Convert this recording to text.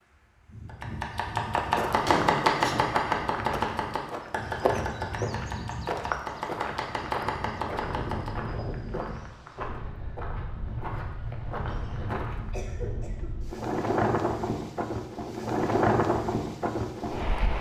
(no speech)